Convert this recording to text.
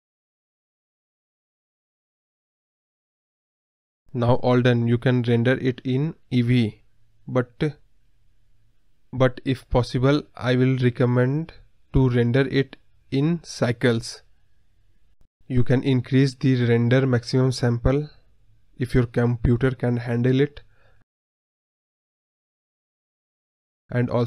Now all done. You can render it in Eevee, but if possible I will recommend to render it in cycles. You can increase the render maximum sample if your computer can handle it, and also